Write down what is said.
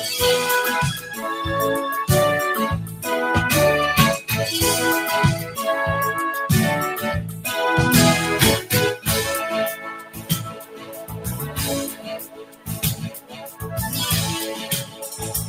(no speech)